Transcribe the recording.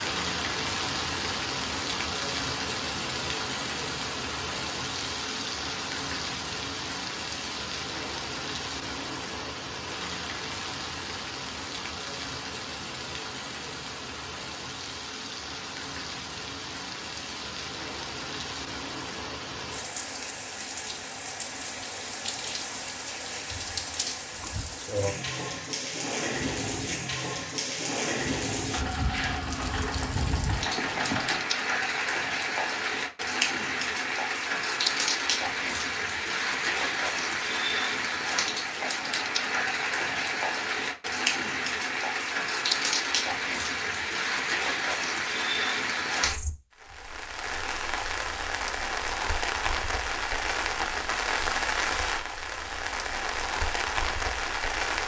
So.